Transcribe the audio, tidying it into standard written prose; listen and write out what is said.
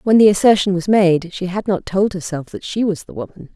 When the assertion was made, she had not told herself that she was the woman.